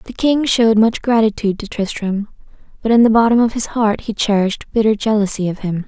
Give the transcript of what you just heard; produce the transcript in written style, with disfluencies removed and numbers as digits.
The king showed much gratitude to Tristram, but in the bottom of his heart he cherished bitter jealousy of him.